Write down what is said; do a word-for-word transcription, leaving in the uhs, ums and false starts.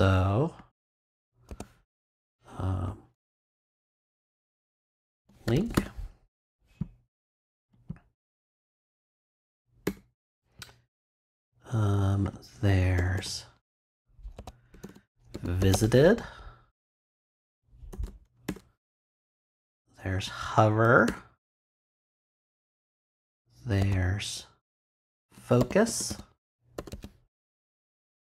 So uh, link. Um, there's visited. There's hover. There's focus.